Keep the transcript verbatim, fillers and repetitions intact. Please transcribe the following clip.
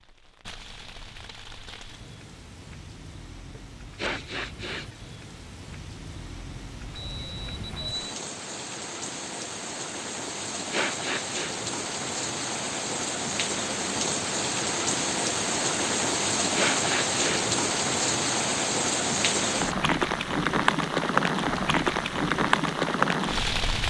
(no speech)